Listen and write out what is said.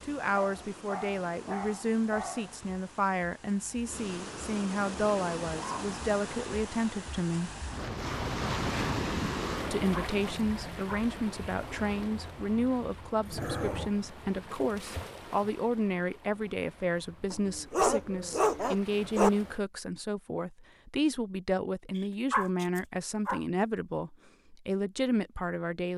2 hours before daylight, we resumed our seats near the fire, and C.C., seeing how dull I was delicately attentive to me. To invitations, arrangements about trains, renewal of club subscriptions, and of course, all the ordinary, everyday affairs of business, sickness, engaging new cooks, and so forth, these will be dealt with in the usual manner as something inevitable, a legitimate part of our daily